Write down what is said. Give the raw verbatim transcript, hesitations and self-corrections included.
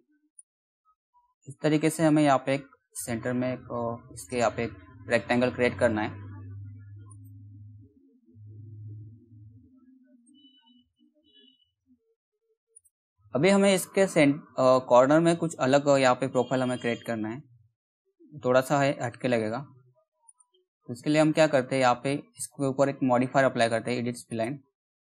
इस तरीके से हमें यहाँ पे एक सेंटर में एक इसके यहाँ पे एक रेक्टेंगल क्रिएट करना है। अभी हमें इसके कॉर्नर में कुछ अलग यहाँ पे प्रोफाइल हमें क्रिएट करना है, थोड़ा सा है हटके लगेगा। तो इसके लिए हम क्या करते हैं, यहाँ पे इसके ऊपर एक मॉडिफायर अप्लाई करते हैं, एडिट स्प्लाइन।